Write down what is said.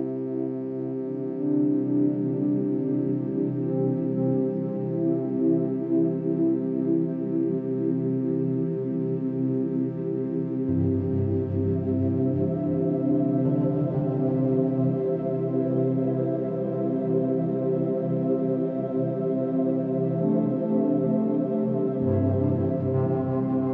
(no speech)